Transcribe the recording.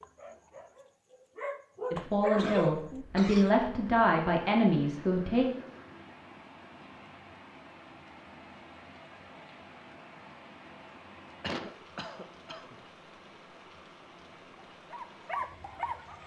Had fallen ill and been left to die by enemies who take